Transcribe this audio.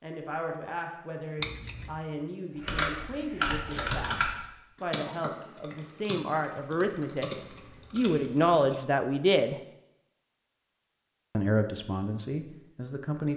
And if I were to ask whether I and you became acquainted with this fact by the help of the same art of arithmetic, you would acknowledge that we did. An era of despondency as the company